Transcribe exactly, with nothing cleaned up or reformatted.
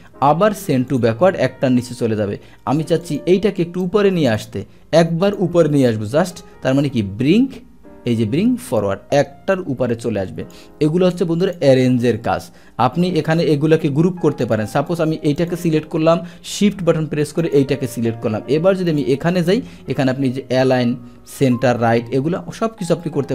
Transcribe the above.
আবার send to backward একটার নিচে চলে যাবে। আমি চাচ্ছি এইটাকে একটু উপরে নিয়ে আসতে, একবার উপরে নিয়ে আসবো জাস্ট, তার মানে কি ব্রিং, এই যে ব্রিং ফরওয়ার্ড একটার উপরে চলে আসবে। এগুলো হচ্ছে বন্ধুরা অ্যারেঞ্জের কাজ। আপনি এখানে এগুলোকে গ্রুপ করতে পারেন। সাপোজ আমি এইটাকে সিলেক্ট করলাম, শিফট বাটন প্রেস করে এইটাকে সিলেক্ট করলাম। এবার যদি আমি এখানে যাই, এখানে আপনি যে অ্যালাইন, সেন্টার, রাইট, এগুলো সব কিছু আপনি করতে